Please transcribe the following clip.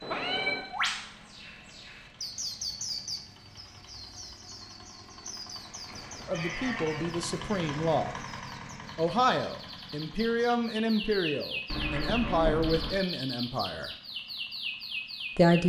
of the people be the supreme law. Ohio, imperium in imperio, an empire within an empire. The idea